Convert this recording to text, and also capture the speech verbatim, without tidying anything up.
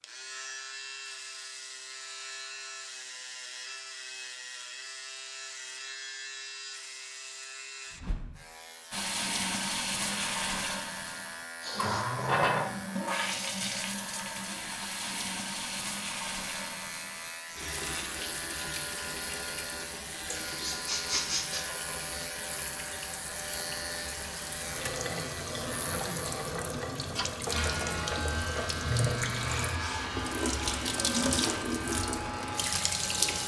(no speech)